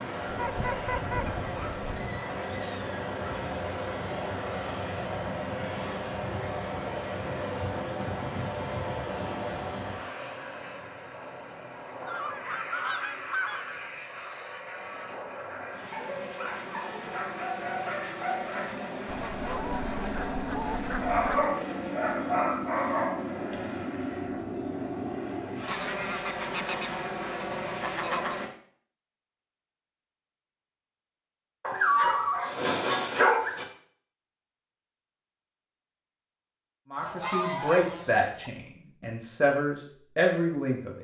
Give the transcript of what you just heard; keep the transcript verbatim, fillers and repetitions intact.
Democracy breaks that chain and severs every link of it.